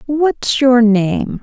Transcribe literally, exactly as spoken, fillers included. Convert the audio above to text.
What's your name?